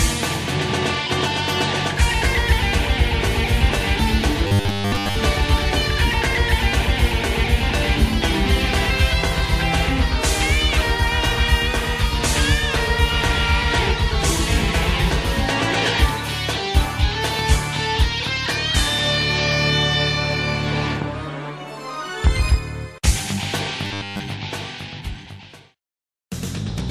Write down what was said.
(no speech)